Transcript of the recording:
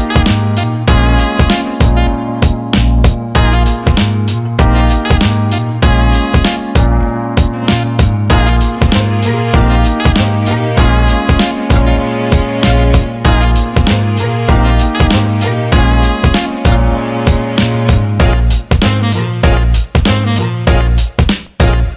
(no speech)